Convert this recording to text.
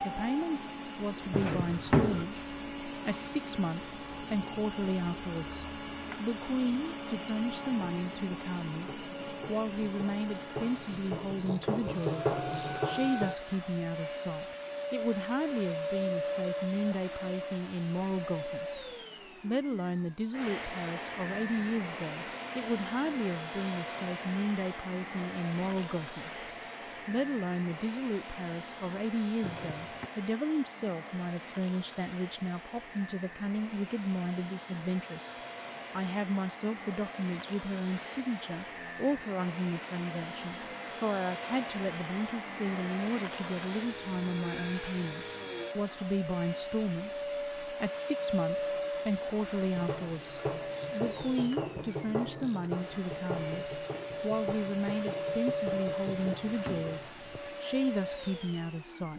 The payment was to be by instalments at 6 months and quarterly afterwards. The Queen, to furnish the money to the Cardinal, while he remained ostensibly holding to the jaws, she thus keeping out of sight. It would hardly have been a safe noonday plaything in moral Gotham, let alone the dissolute Paris of 80 years ago. It would hardly have been a safe noonday plaything in moral Gotham, let alone the dissolute Paris of 80 years ago. The devil himself might have furnished that which now popped into the cunning, wicked mind of this adventuress. I have myself the documents with her own signature authorizing the transaction, for I have had to let the bankers see them in order to get a little time on my own payments. It was to be by instalments at 6 months and quarterly afterwards. The Queen, to furnish the money to the Cardinal, while he remained ostensibly holding to the jaws, she thus keeping out of sight.